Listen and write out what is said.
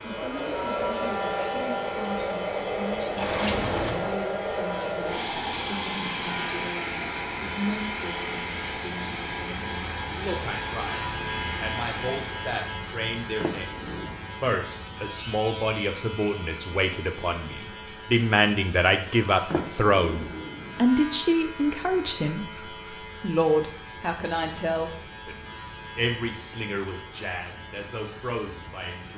Look, my tribe, at my bolts that framed their names. First, a small body of subordinates waited upon me, demanding that I give up the throne. And did she encourage him? Lord, how can I tell? Every slinger was jabbed as though frozen by